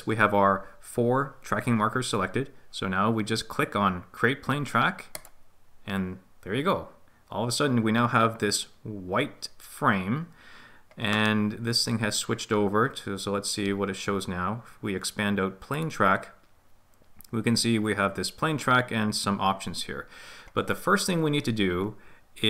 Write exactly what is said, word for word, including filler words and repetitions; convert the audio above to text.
We have our four tracking markers selected. So now we just click on Create Plane Track, and there you go. All of a sudden we now have this white frame, and this thing has switched over to, so let's see what it shows now. If we expand out Plane Track, we can see we have this plane track and some options here. But the first thing we need to do